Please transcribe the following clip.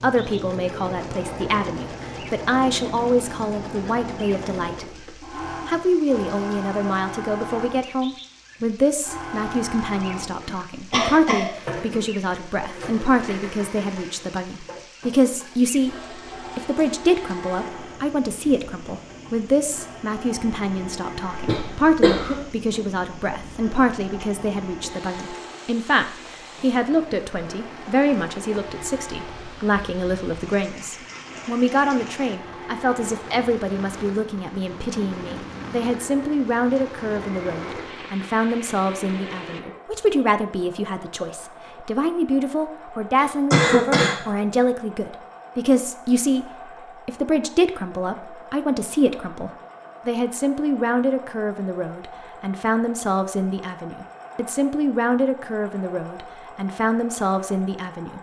Other people may call that place the Avenue, but I shall always call it the White Way of Delight. Have we really only another mile to go before we get home?" With this, Matthew's companion stopped talking, partly because she was out of breath, and partly because they had reached the buggy. "Because, you see, if the bridge did crumple up, I'd want to see it crumple." With this, Matthew's companion stopped talking, partly because she was out of breath, and partly because they had reached the buggy. In fact, he had looked at 20 very much as he looked at 60, lacking a little of the grayness. "When we got on the train, I felt as if everybody must be looking at me and pitying me. They had simply rounded a curve in the road and found themselves in the avenue." "Which would you rather be if you had the choice? Divinely beautiful, or dazzlingly clever, or angelically good? Because, you see, if the bridge did crumple up, I'd want to see it crumple." They had simply rounded a curve in the road and found themselves in the avenue. Had simply rounded a curve in the road and found themselves in the avenue.